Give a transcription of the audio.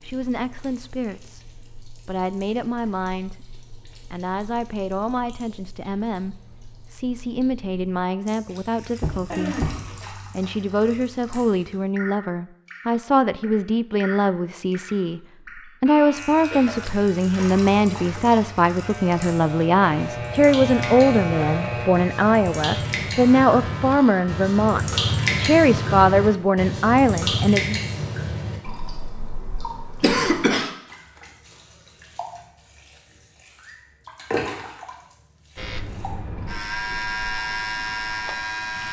She was in excellent spirits, but I had made up my mind, and as I paid all my attentions to M.M., C.C. imitated my example without difficulty, and she devoted herself wholly to her new lover. I saw that he was deeply in love with C.C., and I was far from supposing him the man to be satisfied with looking at her lovely eyes. Terry was an older man, born in Iowa, but now a farmer in Vermont. Terry's father was born in Ireland, and